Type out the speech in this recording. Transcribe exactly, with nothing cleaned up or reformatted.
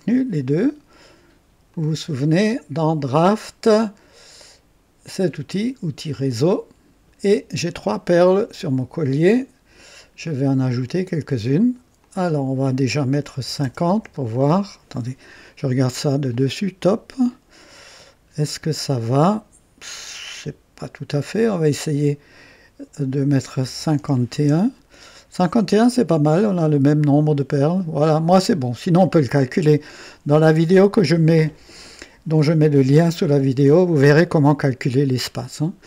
Nu, les deux. Vous vous souvenez, dans Draft, cet outil, outil réseau, et j'ai trois perles sur mon collier. Je vais en ajouter quelques-unes. Alors, on va déjà mettre cinquante pour voir. Attendez, je regarde ça de dessus, top. Est-ce que ça va? C'est pas tout à fait. On va essayer de mettre cinquante et un. cinquante et un, c'est pas mal. On a le même nombre de perles. Voilà, moi, c'est bon. Sinon, on peut le calculer. Dans la vidéo que je mets, dont je mets le lien sous la vidéo, vous verrez comment calculer l'espace. Hein.